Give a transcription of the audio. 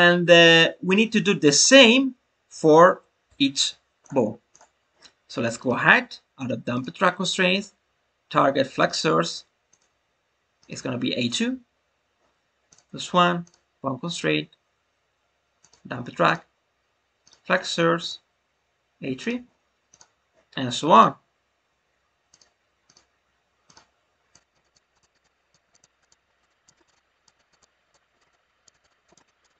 And we need to do the same for each ball. So let's go ahead, out of dump track constraints, target flex source is going to be A2, plus one constraint, dump track, flex source, A3, and so on.